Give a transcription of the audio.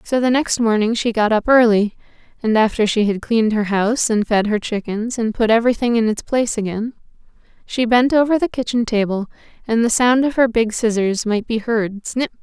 So the next morning she got up early, and after she had cleaned her house and fed her chickens and put everything in its place again, she bent over the kitchen table, and the sound of her big scissors might be heard snip,